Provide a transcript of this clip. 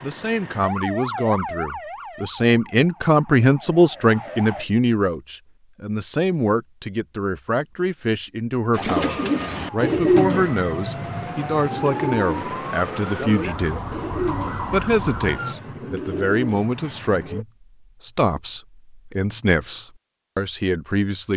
The same comedy was gone through, the same incomprehensible strength in a puny roach, and the same work to get the refractory fish into her power. Right before her nose, he darts like an arrow after the fugitive, but hesitates at the very moment of striking, stops, and sniffs. He had previously